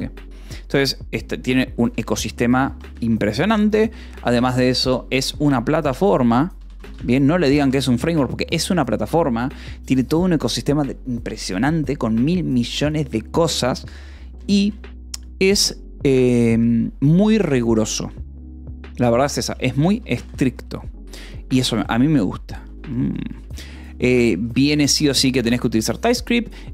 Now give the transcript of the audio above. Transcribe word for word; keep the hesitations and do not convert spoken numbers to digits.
Entonces, este tiene un ecosistema impresionante. Además de eso, es una plataforma. Bien, no le digan que es un framework porque es una plataforma. Tiene todo un ecosistema impresionante con mil millones de cosas. Y es eh, muy riguroso. La verdad es esa, es muy estricto. Y eso a mí me gusta. Mm. Eh, viene sí o sí que tenés que utilizar TypeScript.